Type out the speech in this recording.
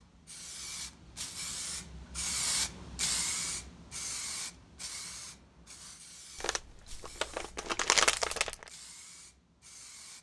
(no speech)